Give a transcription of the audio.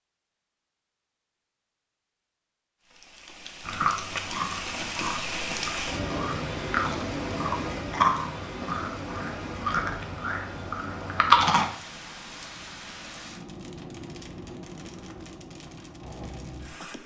(no speech)